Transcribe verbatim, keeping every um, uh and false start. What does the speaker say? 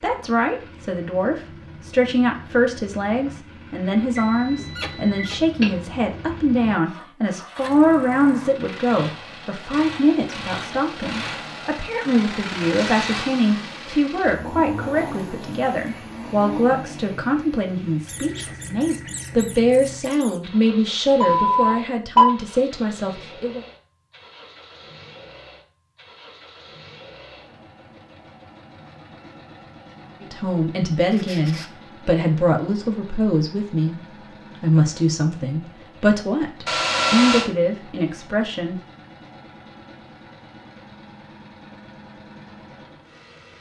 That's right, said the dwarf, stretching out first his legs, and then his arms, and then shaking his head up and down, and as far around as it would go, for five minutes without stopping, apparently with the view of ascertaining if he were quite correctly put together. While Gluck stood contemplating him in speechless amazement. The bare sound made me shudder before I had time to say to myself, it was... home and to bed again, but had brought little repose with me. I must do something. But what? Indicative in expression,